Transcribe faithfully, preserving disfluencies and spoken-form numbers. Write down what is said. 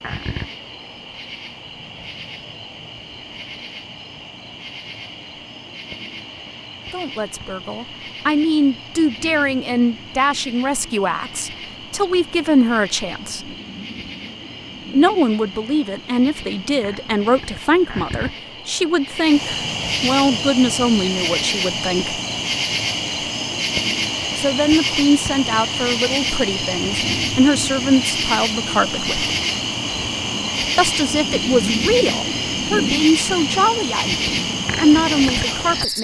Don't let's burgle. I mean, do daring and dashing rescue acts, till we've given her a chance. No one would believe it, and if they did, and wrote to thank Mother, she would think, well, goodness only knew what she would think. So then the Queen sent out for little pretty things, and her servants piled the carpet with it. Just as if it was real, her being so jolly-eyed. And not only the carpet